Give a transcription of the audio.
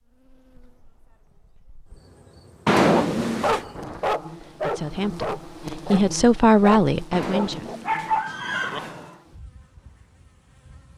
At Southampton, he had so far rallied at Winchester.